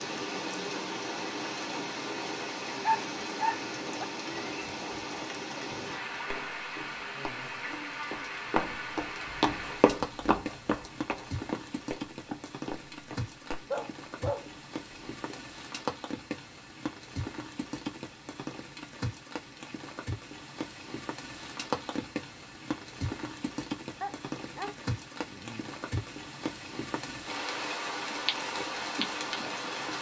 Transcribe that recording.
(no speech)